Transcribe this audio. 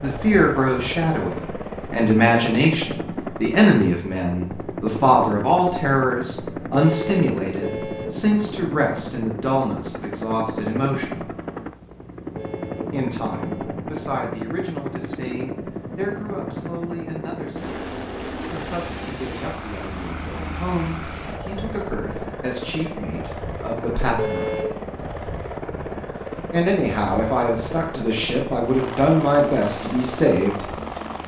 the fear grows shadowy, and imagination, the enemy of men, the father of all terrors, unstimulated, sinks to rest in the dullness of exhausted emotion. In time, beside the original disdain, there grew up slowly another sentiment, and suddenly giving up the idea of going home, he took a berth as chief mate of the Patna. "And anyhow, if I had stuck to the ship I would have done my best to be saved."